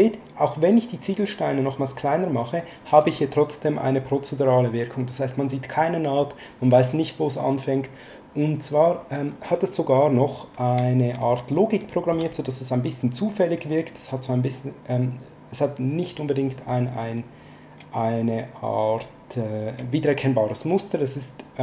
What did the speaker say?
Auch wenn ich die Ziegelsteine nochmals kleiner mache, habe ich hier trotzdem eine prozedurale Wirkung. Das heißt, man sieht keine Naht, man weiß nicht, wo es anfängt. Und zwar hat es sogar noch eine Art Logik programmiert, sodass es ein bisschen zufällig wirkt. Es hat so ein bisschen, es hat nicht unbedingt eine Art wiedererkennbares Muster. Es ist